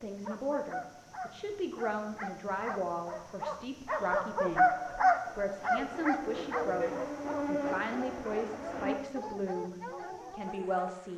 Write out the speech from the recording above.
things in a border. It should be grown in a dry wall or steep rocky bank, where its handsome bushy growth and finely poised spikes of bloom can be well seen.